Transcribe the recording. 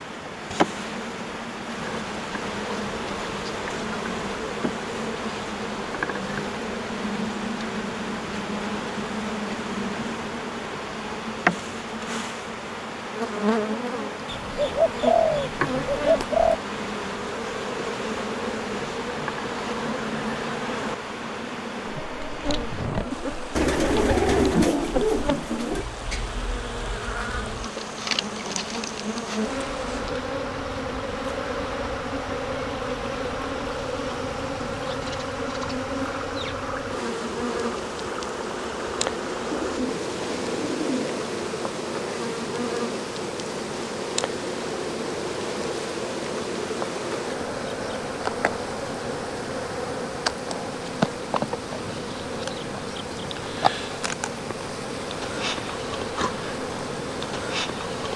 (no speech)